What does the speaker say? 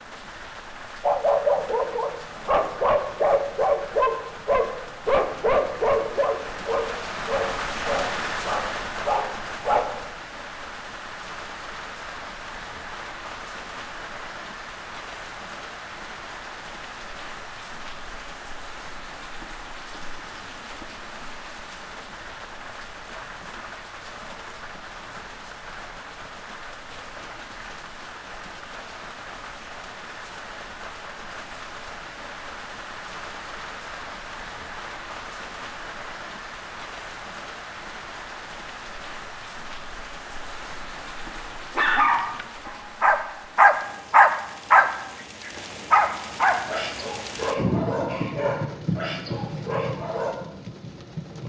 (no speech)